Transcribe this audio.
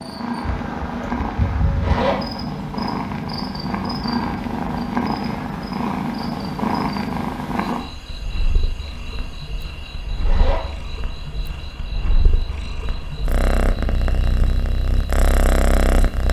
(no speech)